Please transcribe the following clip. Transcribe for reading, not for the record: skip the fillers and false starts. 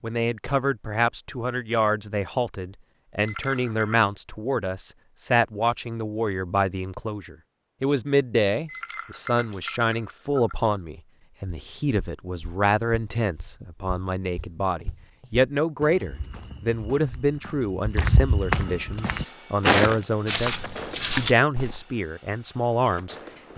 When they had covered perhaps 200 yards they halted, and turning their mounts toward us, sat watching the warrior by the enclosure. It was midday, the sun was shining full upon me, and the heat of it was rather intense upon my naked body, yet no greater than would have been true under similar conditions on the Arizona desert. He downed his spear and small arms,